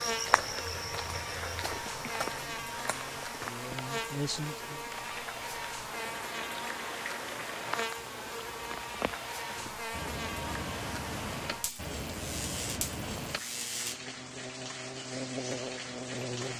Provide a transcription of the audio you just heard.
Nation.